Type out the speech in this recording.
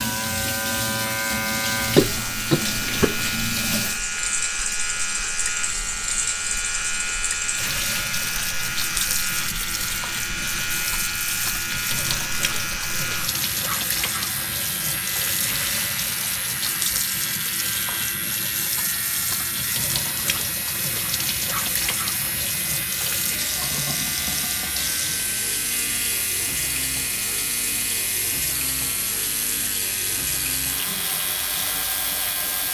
(no speech)